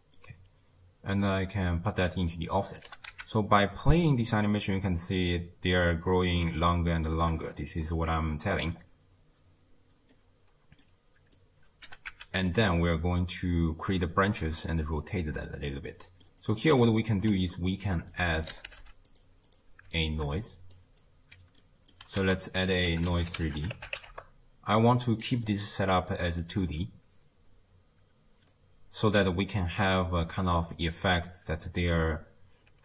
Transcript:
Okay. And I can put that into the offset. So by playing this animation, you can see they are growing longer and longer. This is what I'm telling. And then we're going to create the branches and rotate that a little bit. So here what we can do is we can add a noise. So let's add a noise 3D. I want to keep this set up as a 2D so that we can have a kind of effect that they are